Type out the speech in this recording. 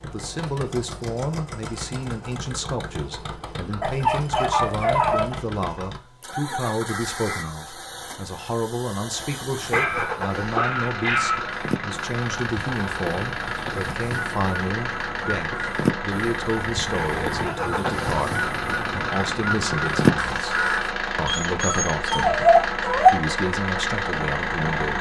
The symbol of this form may be seen in ancient sculptures and in paintings which survived beneath the lava, too foul to be spoken of, as a horrible and unspeakable shape, neither man nor beast, was changed into human form, where came finally death. Lydia told his story as he told it to Clark, and Austin listened intently. Clark looked up at Austin. He was gazing abstractedly out of the window.